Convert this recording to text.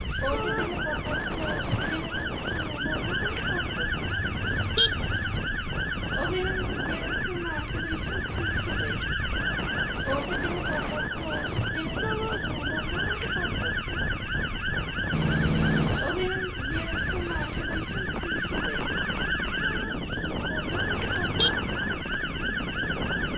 OTP na pop-up ko. Okay lang, i-ano natin sa susunod. OTP na pop-up ko. Okay lang, i-ano natin sa susunod.